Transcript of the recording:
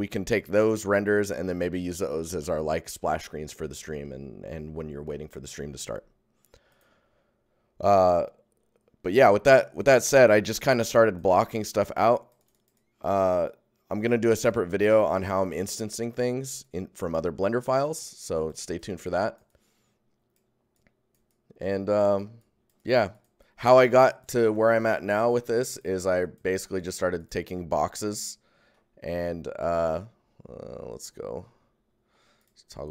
we can take those renders and then maybe use those as our like splash screens for the stream and when you're waiting for the stream to start. But yeah, with that said, I just kind of started blocking stuff out. I'm going to do a separate video on how I'm instancing things from other Blender files, so stay tuned for that. And yeah, how I got to where I'm at now with this is I basically just started taking boxes and let's go. Let's toggle